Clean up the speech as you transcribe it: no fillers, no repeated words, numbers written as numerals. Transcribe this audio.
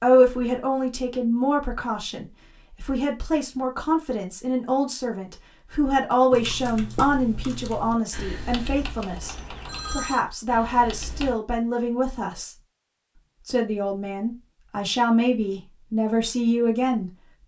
Oh, if we had only taken more precaution! If we had placed more confidence in an old servant who had always shown unimpeachable honesty and faithfulness, perhaps thou hadst still been living with us." Said the old man, "I shall maybe never see you again.